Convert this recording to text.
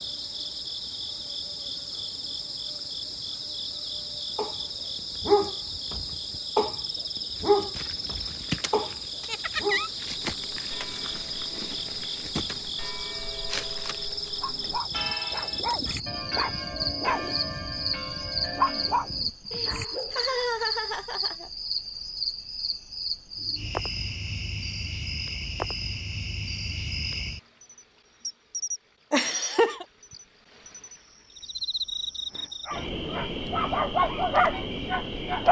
(no speech)